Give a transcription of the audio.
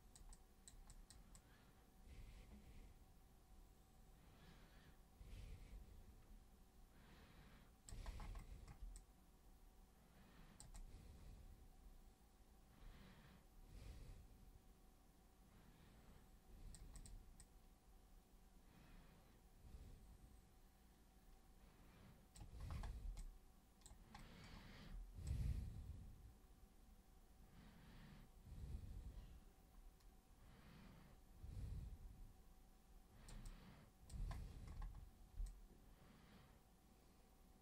(no speech)